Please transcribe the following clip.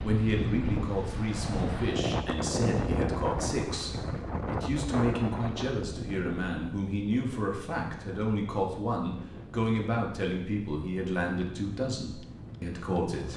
When he had really caught 3 small fish and said he had caught 6, it used to make him quite jealous to hear a man whom he knew for a fact had only caught 1 going about telling people he had landed 2 dozen. He had caught it.